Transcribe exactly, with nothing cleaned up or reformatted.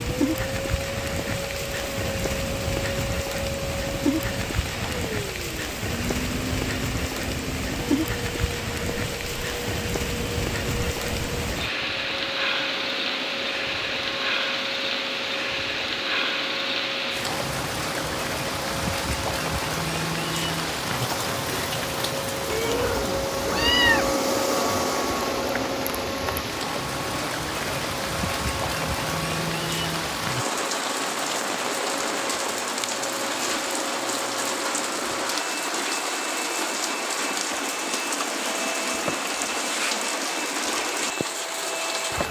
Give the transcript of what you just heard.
(no speech)